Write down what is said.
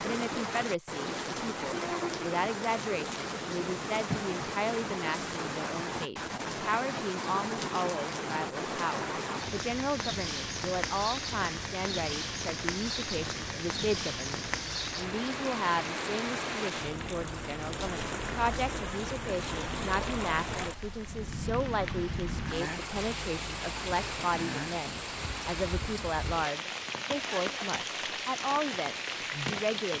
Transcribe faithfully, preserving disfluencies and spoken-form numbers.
In the Confederacy, the people, without exaggeration, may be said to be entirely the masters of their own fate, power being almost always a rival's power. The general government will at all times stand ready to check the usurpations of the state governments, and these will have the same disposition towards the general government. Projects of usurpation cannot be masked under pretenses so likely to escape the penetration of select bodies of men, as of the people at large. They force must, at all events, be regulated